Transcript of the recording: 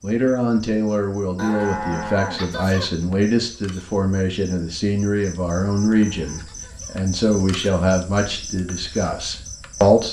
Later on, Taylor will deal with the effects of ice and lead us to the formation of the scenery of our own region, and so we shall have much to discuss. Faults